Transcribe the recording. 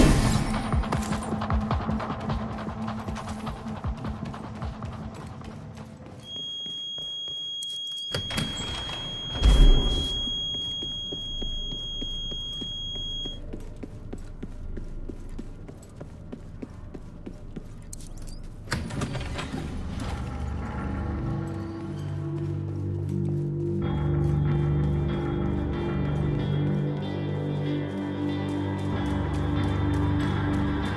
(no speech)